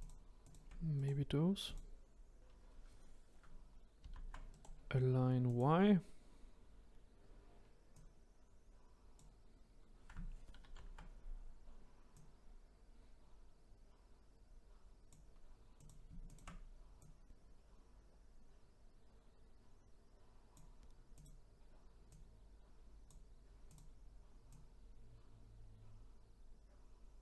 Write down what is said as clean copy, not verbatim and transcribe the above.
Maybe those. Align Y.